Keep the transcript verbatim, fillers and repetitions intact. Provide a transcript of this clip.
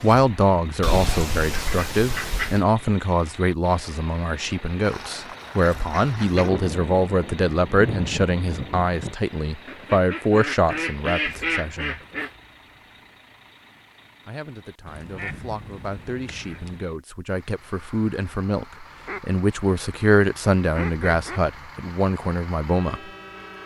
Wild dogs are also very destructive and often cause great losses among our sheep and goats. Whereupon, he leveled his revolver at the dead leopard and, shutting his eyes tightly, fired four shots in rapid succession. I happened at the time to have a flock of about thirty sheep and goats which I kept for food and for milk, and which were secured at sundown in a grass hut at one corner of my boma.